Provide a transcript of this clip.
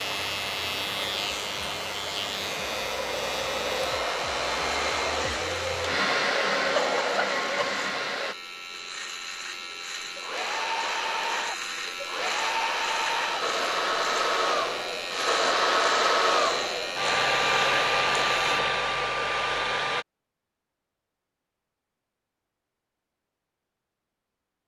(no speech)